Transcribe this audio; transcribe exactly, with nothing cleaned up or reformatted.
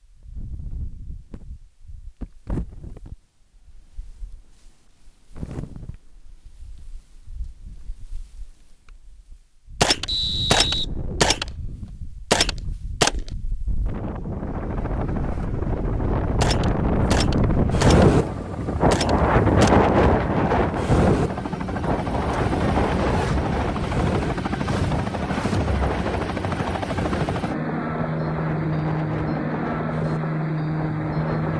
(no speech)